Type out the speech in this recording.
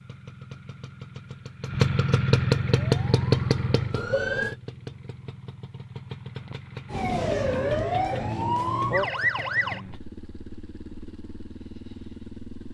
(no speech)